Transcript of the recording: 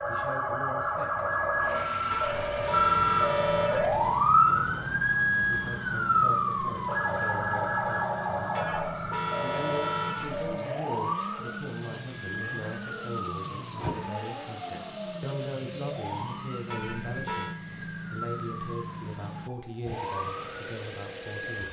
We shared the walls captains. We focus on self-reproach and going home conflict-wise. The resentful war for the king, my husband, was now sustaining against the rebellious subjects. Young Joe is lovely and her tears only embellish it. The lady appears to be about 40 years of age, the girl about 14.